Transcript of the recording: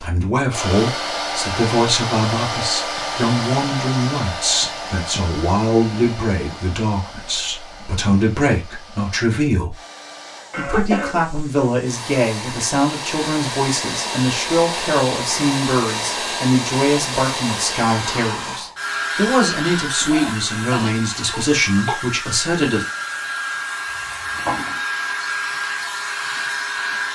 And wherefore, said the voice of Armagus, yon wandering lights that so wildly break the darkness, but only break, not reveal. The pretty Clapham villa is gay with the sound of children's voices and the shrill carol of singing birds and the joyous barking of sky terriers. There was a native sweetness in Romaine's disposition which asserted it